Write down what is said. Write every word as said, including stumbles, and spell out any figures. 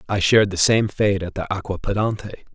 I shared the same fate at the Acqua Pedante.